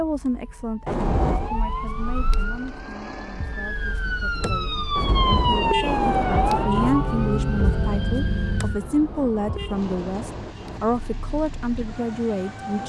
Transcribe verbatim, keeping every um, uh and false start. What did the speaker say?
That was an excellent exercise. You might have made a non-explained for himself using the photo, and he was a young Englishman of title, of a simple lad from the West, or of a college undergraduate which